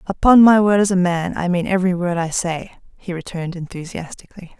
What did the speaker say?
"Upon my word as a man, I mean every word I say," he returned enthusiastically.